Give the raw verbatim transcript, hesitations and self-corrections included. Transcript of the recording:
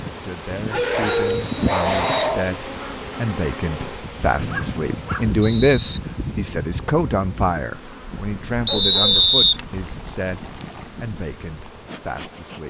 It stood there, stooping, eyes set and vacant, fast asleep. In doing this, he set his coat on fire. When he trampled it underfoot, his set and vacant, fast asleep.